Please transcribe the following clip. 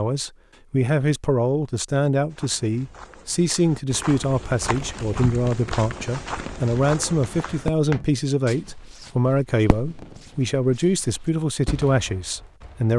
hours, we have his parole to stand out to sea, ceasing to dispute our passage or hinder our departure, and a ransom of 50,000 pieces of 8 for Maracaibo, we shall reduce this beautiful city to ashes, and there